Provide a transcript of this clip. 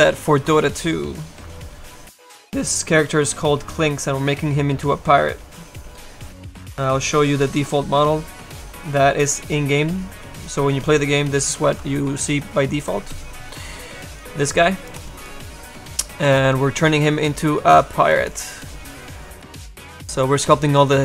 that for Dota 2. This character is called Clinks and we're making him into a pirate. I'll show you the default model that is in-game. So when you play the game, this is what you see by default. This guy. And we're turning him into a pirate. So we're sculpting all the